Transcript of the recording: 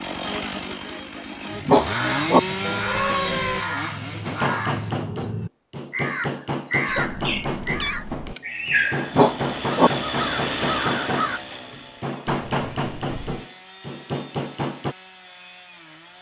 (no speech)